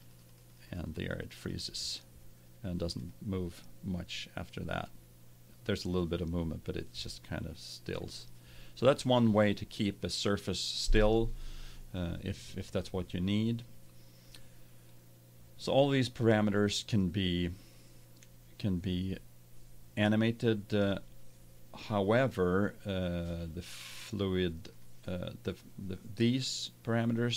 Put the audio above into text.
and there it freezes and doesn't move much after that. There's a little bit of movement, but it just kind of stills. So that's one way to keep a surface still, if that's what you need. So all these parameters can be animated. However, the fluid, these parameters